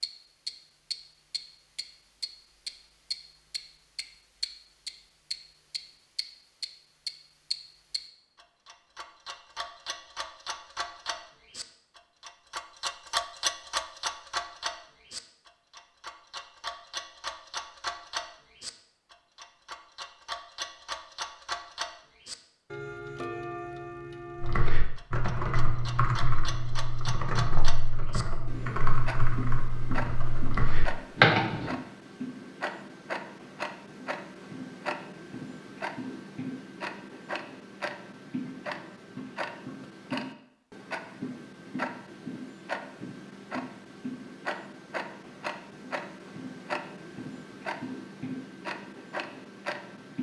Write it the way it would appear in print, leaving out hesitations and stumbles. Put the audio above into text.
(no speech)